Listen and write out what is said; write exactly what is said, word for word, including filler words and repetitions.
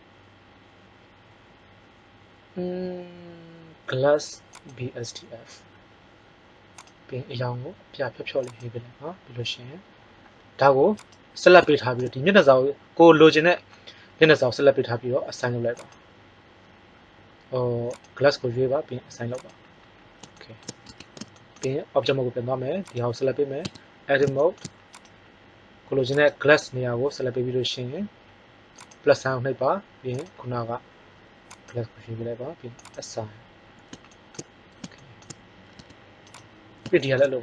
glass B S T F ပြင်အရောင်ကိုပြဖြော့ဖြော့လေးရေးပေးလိုက်နော်ပြီးလို့ရှိရင်ဒါကိုဆက်လက်ပေးထားပြီးတော့ဒီမျက်နှာစာကိုကိုလိုချင်တဲ့မျက်နှာစာကိုဆက်လက်ပေးထားပြီးတော့ assign လုပ်လိုက်ပါဟို glass ကိုရွေးပါပြီး assign လုပ်ပါ okay ပြီး object mode ကိုပြန်သွားမယ်ဒီဟာကိုဆက်လက်ပေးမယ် edit mode ကိုလိုချင်တဲ့ glass နေရာကိုဆက်လက်ပေးပြီးလို့ရှိရင် plus sign ကိုနှိပ်ပါပြီးရင်ခုနက glass ကိုရွေးပေးလိုက်ပါပြီး assign okay ပြီးဒီဟာလည်း